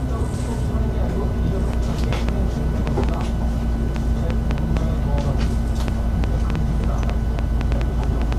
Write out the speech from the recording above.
(no speech)